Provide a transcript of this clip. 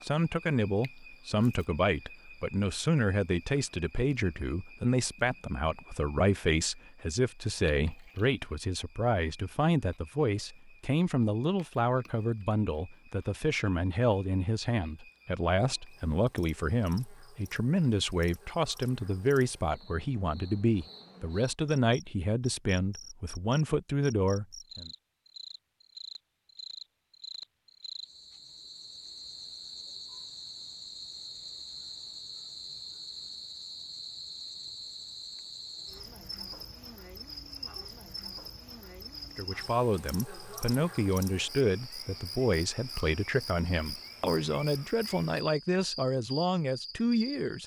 Some took a nibble, some took a bite, but no sooner had they tasted a page or two than they spat them out with a wry face, as if to say, great was his surprise to find that the voice came from the little flour-covered bundle that the fisherman held in his hand. At last, and luckily for him, a tremendous wave tossed him to the very spot where he wanted to be. The rest of the night he had to spend with one foot through the door and which followed them, Pinocchio understood that the boys had played a trick on him. Hours on a dreadful night like this are as long as 2 years.